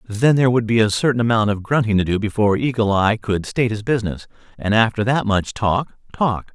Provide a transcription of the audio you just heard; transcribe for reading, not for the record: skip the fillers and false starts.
Then there would be a certain amount of grunting to do before Eagle Eye could state his business, and after that much talk,